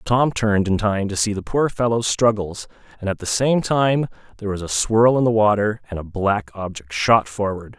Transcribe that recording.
Tom turned in time to see the poor fellow's struggles, and at the same time there was a swirl in the water and a black object shot forward.